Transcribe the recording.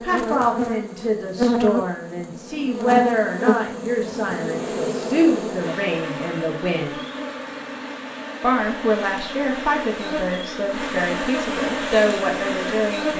Pack off into the storm and see whether or not your silence will soothe the rain and the wind. Farm, where last year 5 different birds lived very peaceably, though what they were doing